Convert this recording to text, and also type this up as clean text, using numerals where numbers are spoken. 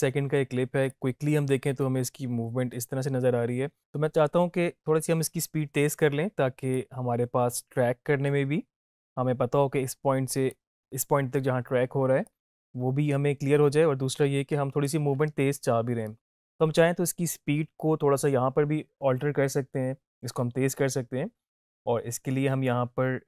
Second का एक clip है, क्विकली हम देखें तो हमें इसकी मूवमेंट इस तरह से नज़र आ रही है। तो मैं चाहता हूँ कि थोड़ी सी हम इसकी स्पीड तेज़ कर लें ताकि हमारे पास ट्रैक करने में भी हमें पता हो कि इस पॉइंट से इस पॉइंट तक जहाँ ट्रैक हो रहा है वो भी हमें क्लियर हो जाए, और दूसरा ये कि हम थोड़ी सी मूवमेंट तेज़ चाह भी रहे हैं। तो हम चाहें तो इसकी स्पीड को थोड़ा सा यहाँ पर भी ऑल्टर कर सकते हैं, इसको हम तेज़ कर सकते हैं, और इसके लिए हम यहाँ पर